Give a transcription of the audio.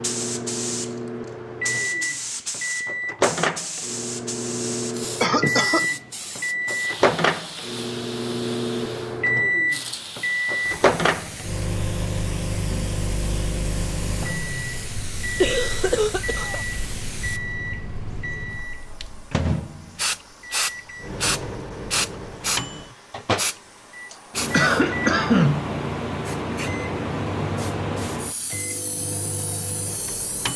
(no speech)